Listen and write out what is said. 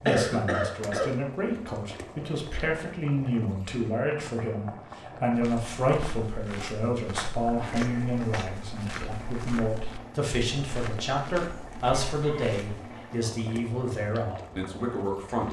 This man was dressed in a greatcoat, which was perfectly new and too large for him, and in a frightful pair of trousers, all hanging in rags and black with mud. Sufficient for the chapter, as for the day, is the evil thereof. Its wickerwork front